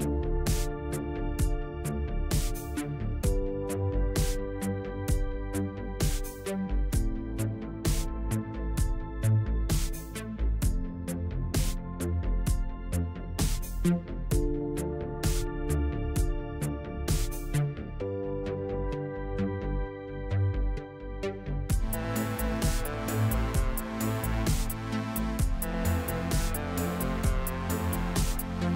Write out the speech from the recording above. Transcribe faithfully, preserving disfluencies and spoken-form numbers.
(no speech)